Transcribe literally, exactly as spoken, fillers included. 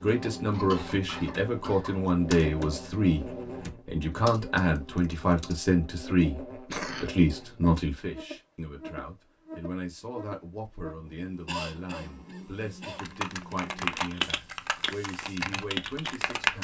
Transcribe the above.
greatest number of fish he ever caught in one day was three, and you can't add twenty-five percent to three, at least not in fish, of a trout. And when I saw that whopper on the end of my line, blessed if it didn't quite take me aback, where you see he weighed twenty-six pounds.